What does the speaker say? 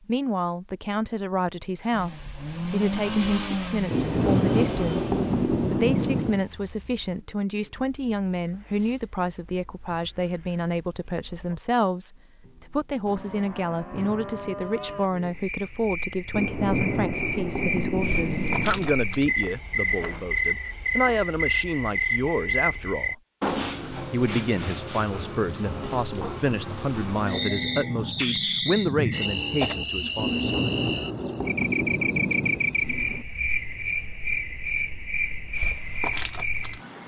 Meanwhile, the Count had arrived at his house. It had taken him 6 minutes to perform the distance, but these 6 minutes were sufficient to induce 20 young men who knew the price of the equipage they had been unable to purchase themselves, to put their horses in a gallop in order to see the rich foreigner who could afford to give 20,000 francs apiece for his horses. "I'm gonna beat you," the bully boasted, "and I haven't a machine like yours after all." He would begin his final spurt and, if possible, finish the 100 miles at his utmost speed, win the race, and then hasten to his father's side.